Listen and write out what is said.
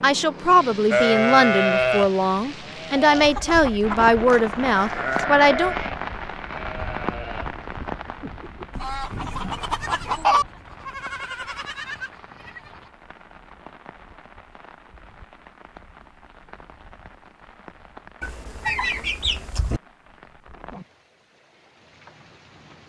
I shall probably be in London before long, and I may tell you by word of mouth what I don't...